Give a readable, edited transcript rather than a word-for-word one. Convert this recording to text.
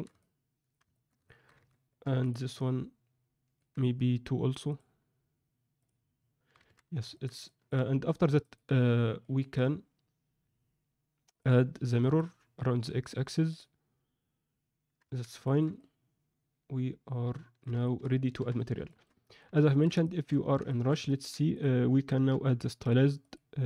and this one maybe 2 also. Yes, it's and after that we can add the mirror around the x-axis. That's fine. We are now ready to add material. As I mentioned, if you are in Rush, let's see, we can now add the stylized